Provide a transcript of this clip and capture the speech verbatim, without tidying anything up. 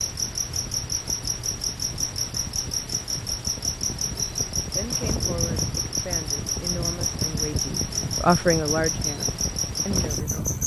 Then came forward, expanded, enormous and weighty, offering a large hand, and noted all.